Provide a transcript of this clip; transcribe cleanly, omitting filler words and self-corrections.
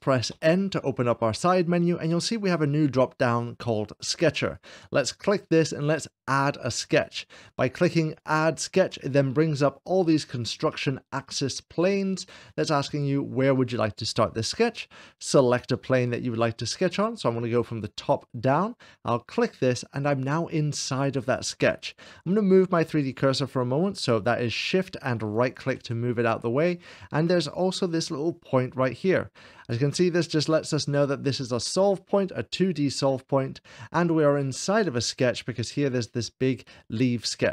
press N to open up our side menu, and you'll see we have a new drop down called Sketcher. Let's click this and let's add a sketch. By clicking Add Sketch, it then brings up all these construction axis planes that's asking you where would you like to start this sketch. Select a plane that you would like to sketch on. So I'm going to go from the top down. I'll click this and I'm now inside of that sketch. I'm going to move my 3D cursor for a moment. So that is Shift and right click to move it out the way. And there's also this little point right here. As you can see, this just lets us know that this is a solve point, a 2D solve point, and we are inside of a sketch because here there's this big leave sketch.